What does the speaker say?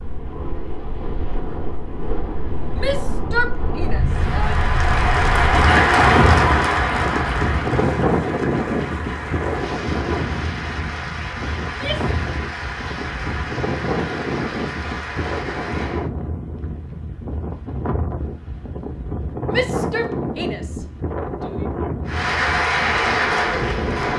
Mr. Penis. Mr. Penis.